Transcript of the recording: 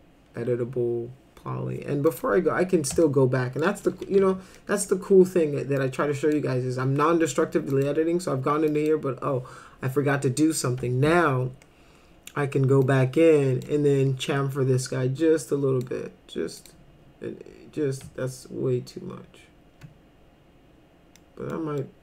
editable poly. And before I go, I can still go back, and that's the, you know, that's the cool thing that I try to show you guys is I'm non-destructively editing. So I've gone into here, but oh, I forgot to do something. Now I can go back in and then chamfer this guy just a little bit. Just that's way too much. But I might